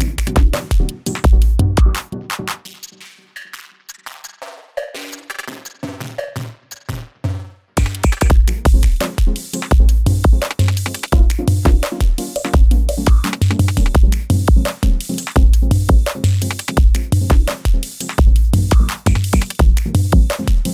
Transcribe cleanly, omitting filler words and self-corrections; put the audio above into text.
(no speech)